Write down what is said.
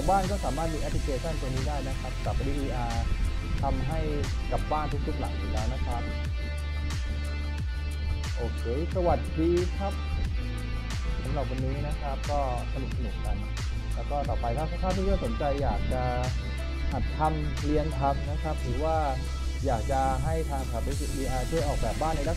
บ้านก็สามารถมีแอปพลิเคชันตัวนี้ได้นะครับกับ ER ทำให้กับบ้านทุกๆหลังอยู่แล้วนะครับโอเคสวัสดีครับสำหรับวันนี้นะครับก็สนุกกันแล้วก็ต่อไปถ้าเพื่อนๆสนใจอยากจะหัดทำเรียนทำนะครับหรือว่าอยากจะให้ทางสถาปนิก ER ช่วยออกแบบบ้านใน